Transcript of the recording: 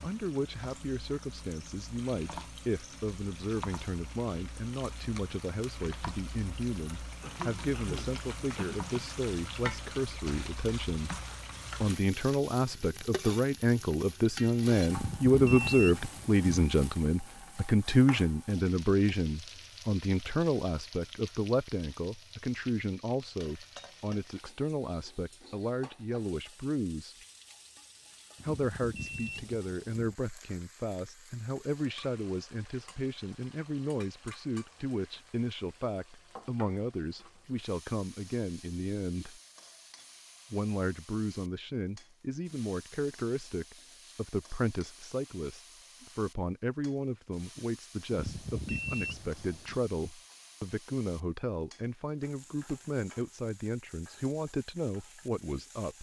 under which happier circumstances you might, if of an observing turn of mind and not too much of a housewife to be inhuman, have given the central figure of this story less cursory attention. On the internal aspect of the right ankle of this young man, you would have observed, ladies and gentlemen, a contusion and an abrasion. On the internal aspect of the left ankle, a contusion also. On its external aspect, a large yellowish bruise. How their hearts beat together and their breath came fast, and how every shadow was anticipation and every noise pursuit, to which initial fact, among others, we shall come again in the end. One large bruise on the shin is even more characteristic of the apprentice cyclist, for upon every one of them waits the jest of the unexpected treadle. The Vicuna Hotel, and finding a group of men outside the entrance who wanted to know what was up.